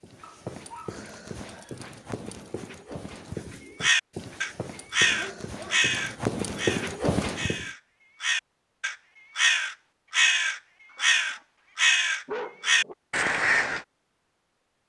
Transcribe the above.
(no speech)